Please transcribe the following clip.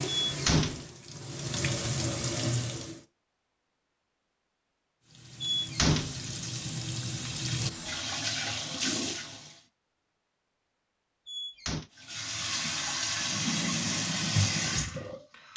(no speech)